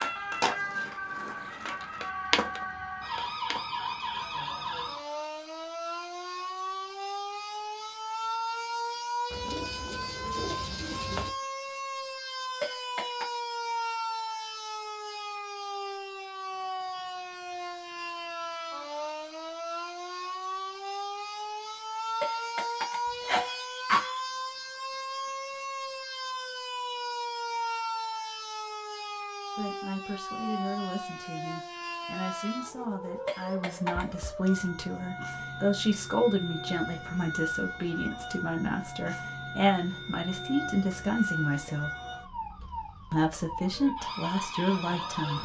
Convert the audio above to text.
But I persuaded her to listen to me, and I soon saw that I was not displeasing to her, though she scolded me gently for my disobedience to my master, and my deceit in disguising myself. "Have sufficient to last your lifetime,"